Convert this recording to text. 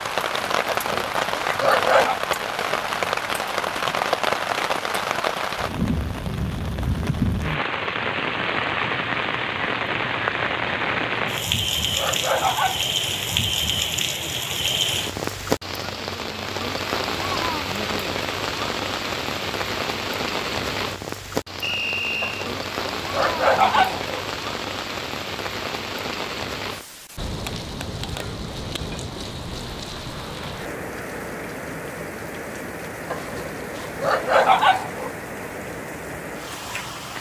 (no speech)